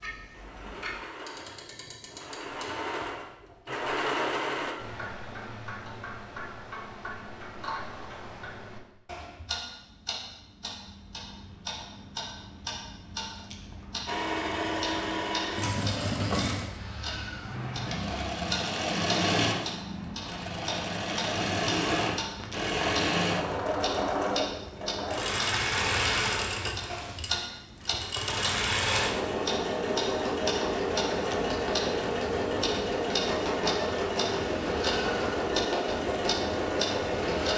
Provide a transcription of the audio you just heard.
(no speech)